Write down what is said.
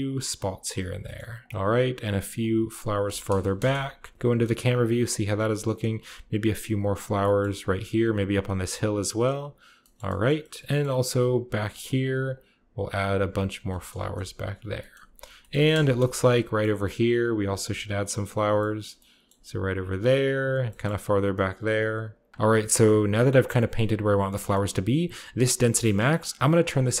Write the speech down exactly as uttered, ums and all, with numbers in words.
few spots here and there. All right, and a few flowers farther back. Go into the camera view, see how that is looking. Maybe a few more flowers right here, maybe up on this hill as well. All right, and also back here, we'll add a bunch more flowers back there. And it looks like right over here, we also should add some flowers. So right over there, kind of farther back there. All right, so now that I've kind of painted where I want the flowers to be, this density max, I'm gonna turn this